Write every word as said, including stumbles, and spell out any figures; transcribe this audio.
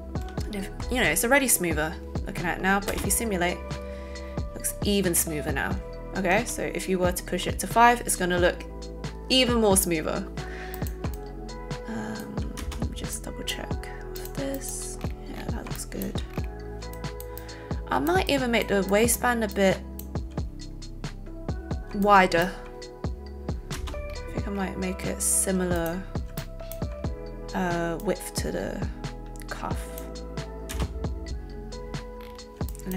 And if, you know, it's already smoother looking at it now, but if you simulate, it looks even smoother now. Okay, so if you were to push it to five, it's going to look even more smoother. Um, let me just double check this. Yeah, that looks good. I might even make the waistband a bit wider. I think I might make it similar uh, width to the cuff.